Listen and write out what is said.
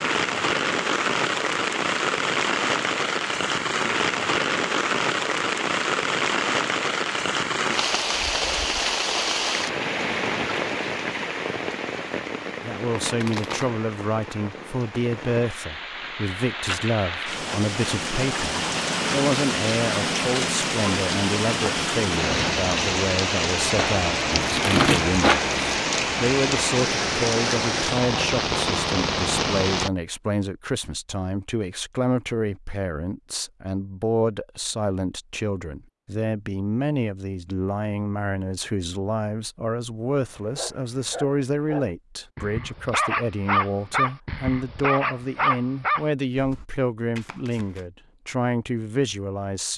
That will save me the trouble of writing "For Dear Bertha" with Victor's love on a bit of paper. There was an air of cold splendour and elaborate failure about the way that was set out with ample windows. They were the sort of toys a retired shop assistant displays and explains at Christmas time to exclamatory parents and bored, silent children. There be many of these lying mariners whose lives are as worthless as the stories they relate. Bridge across the eddying water, and the door of the inn where the young pilgrim lingered, trying to visualize